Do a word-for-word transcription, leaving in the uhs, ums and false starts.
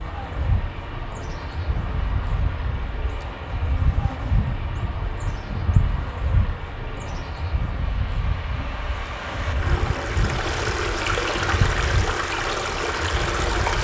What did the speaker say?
(no speech)